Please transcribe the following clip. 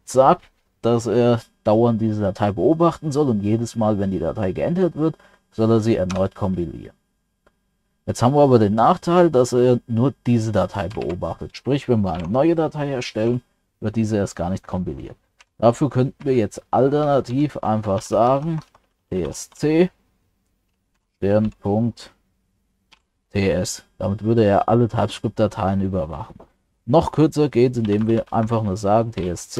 sagt, dass er dauernd diese Datei beobachten soll und jedes Mal, wenn die Datei geändert wird, soll er sie erneut kompilieren. Jetzt haben wir aber den Nachteil, dass er nur diese Datei beobachtet. Sprich, wenn wir eine neue Datei erstellen, wird diese erst gar nicht kompiliert. Dafür könnten wir jetzt alternativ einfach sagen, tsc Stern.ts. Damit würde er alle TypeScript-Dateien überwachen. Noch kürzer geht es, indem wir einfach nur sagen, tsc